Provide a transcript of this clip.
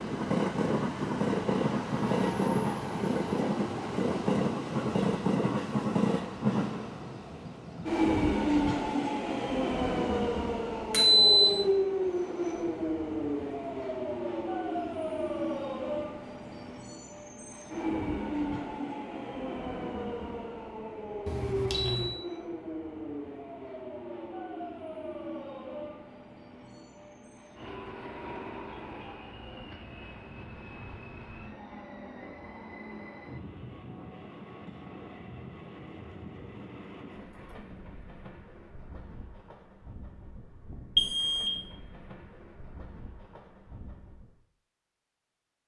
(no speech)